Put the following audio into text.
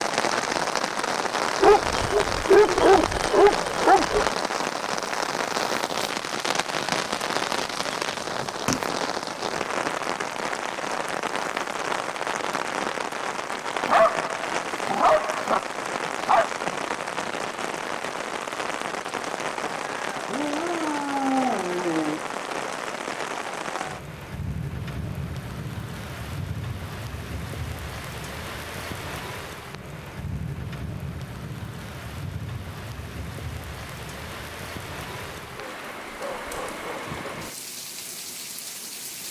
(no speech)